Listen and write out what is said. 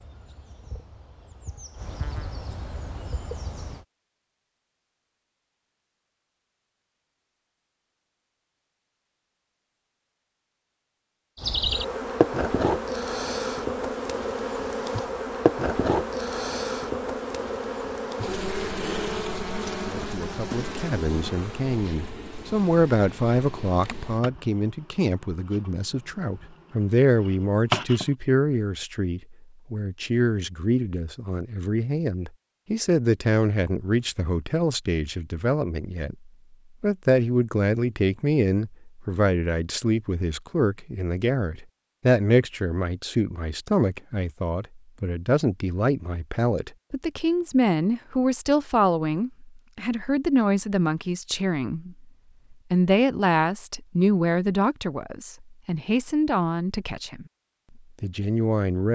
Mhm. To a couple of cabins in the canyon. Somewhere about 5 o'clock, Pod came into camp with a good mess of trout. From there, we marched to Superior Street, where cheers greeted us on every hand. He said the town hadn't reached the hotel stage of development yet, but that he would gladly take me in, provided I'd sleep with his clerk in the garret. That mixture might suit my stomach, I thought, but it doesn't delight my palate. But the king's men, who were still following, had heard the noise of the monkeys cheering, and they at last knew where the doctor was, and hastened on to catch him. The genuine